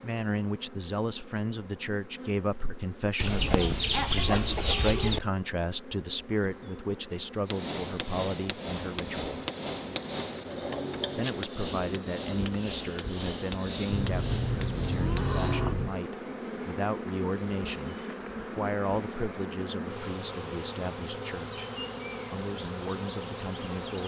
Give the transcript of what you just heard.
The manner in which the zealous friends of the Church gave up her confession of faith presents a striking contrast to the spirit with which they struggled for her polity and her ritual. Then it was provided that any minister who had been ordained after the Presbyterian fashion might, without reordination, acquire all the privileges of a priest of the Established Church. Founders and wardens of the Company of Gold